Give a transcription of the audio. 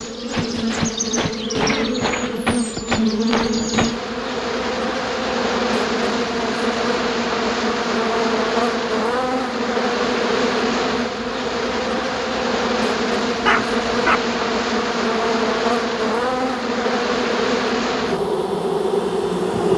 (no speech)